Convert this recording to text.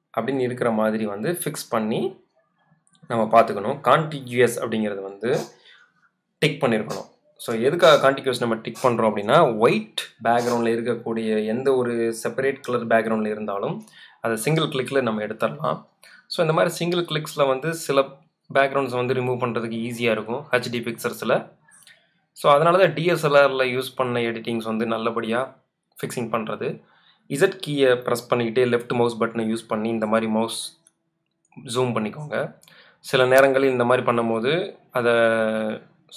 அப்படின்னு இருக்கிற மாதிரி வந்து ஃபிக்ஸ் பண்ணி நம்ம பார்த்துக்கணும். கான்டிகியூஸ் அப்படிங்கிறது வந்து டிக் பண்ணியிருக்கணும். ஸோ எதுக்காக கான்டிகியூஸ் நம்ம டிக் பண்ணுறோம் அப்படின்னா, ஒயிட் பேக்ரவுண்டில் இருக்கக்கூடிய எந்த ஒரு செப்பரேட் கலர் பேக்ரவுண்டில் இருந்தாலும் அதை சிங்கிள் கிளிக்கில் நம்ம எடுத்துடலாம். ஸோ இந்த மாதிரி சிங்கிள் கிளிக்ஸில் வந்து சில பேக்ரவுண்ட்ஸ் வந்து ரிமூவ் பண்ணுறதுக்கு ஈஸியாக இருக்கும் HD பிக்சர்ஸில். ஸோ அதனால தான் DSLRல யூஸ் பண்ண எடிட்டிங்ஸ் வந்து நல்லபடியாக ஃபிக்ஸிங் பண்ணுறது. Z கீயை ப்ரெஸ் பண்ணிக்கிட்டே லெஃப்ட் மவுஸ் பட்டனை யூஸ் பண்ணி இந்த மாதிரி மவுஸ் ஜூம் பண்ணிக்கோங்க. சில நேரங்களில் இந்த மாதிரி பண்ணும்போது அதை